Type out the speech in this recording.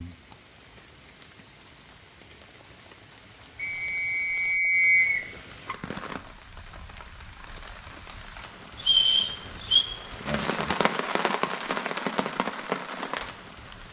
(no speech)